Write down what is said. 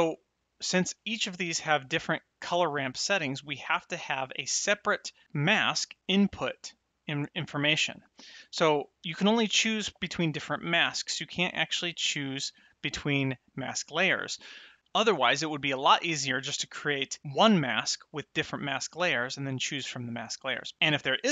So since each of these have different color ramp settings, we have to have a separate mask input information. So you can only choose between different masks. You can't actually choose between mask layers. Otherwise, it would be a lot easier just to create one mask with different mask layers and then choose from the mask layers. And if there is